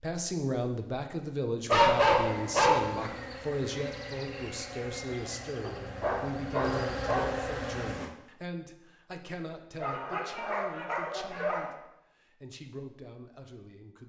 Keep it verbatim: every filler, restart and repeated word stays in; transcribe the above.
passing round the back of the village without being seen, for as yet folk were scarcely astir, we began our dreadful journey. And I cannot tell it, the child, the child. And she broke down utterly and could